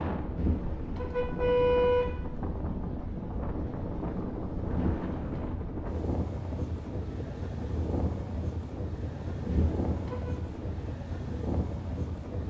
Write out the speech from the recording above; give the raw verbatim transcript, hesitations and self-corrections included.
(no speech)